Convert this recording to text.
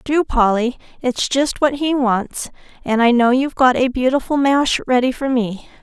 do, Polly. It's just what he wants, and I know you've got a beautiful mash ready for me.